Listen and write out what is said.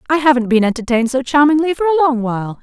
I haven't been entertained so charmingly for a long while.